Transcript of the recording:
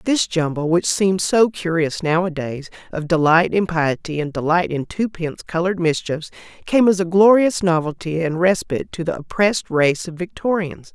This jumble, which seems so curious nowadays, of delight in piety and delight in twopence-colored mischiefs, came as a glorious novelty and respite to the oppressed race of Victorians.